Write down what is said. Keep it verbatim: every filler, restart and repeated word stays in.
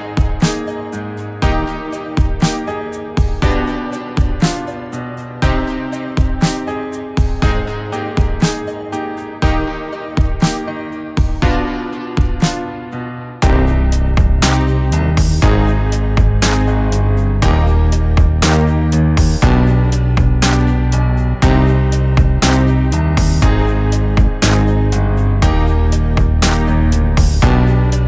(no speech)